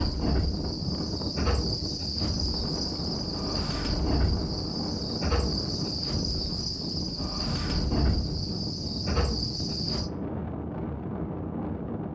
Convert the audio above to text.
(no speech)